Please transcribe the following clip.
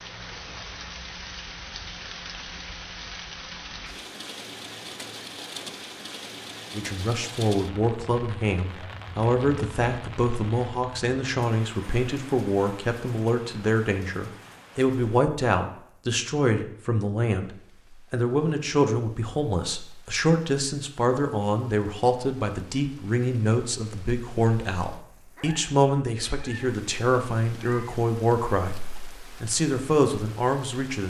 Major rushed forward, war club in hand. However, the fact that both the Mohawks and the Shawnees were painted for war kept them alert to their danger. They would be wiped out, destroyed from the land, and their women and children would be homeless. A short distance farther on, they were halted by the deep, ringing notes of the big horned owl. Each moment they expected to hear the terrifying Iroquois war cry, and see their foes within arm's reach of them.